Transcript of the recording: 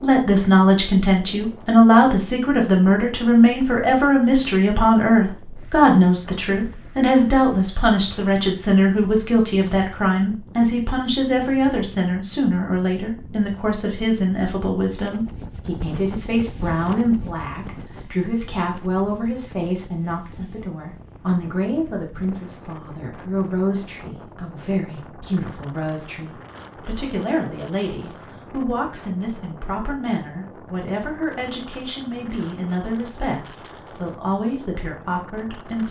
Let this knowledge content you, and allow the secret of the murder to remain forever a mystery upon earth. God knows the truth, and has doubtless punished the wretched sinner who was guilty of that crime, as he punishes every other sinner, sooner or later, in the course of his ineffable wisdom." He painted his face brown and black, drew his cap well over his face, and knocked at the door. On the grave of the Prince's father grew a rose tree, a very beautiful rose tree. "Particularly a lady who walks in this improper manner, whatever her education may be in other respects, will always appear awkward and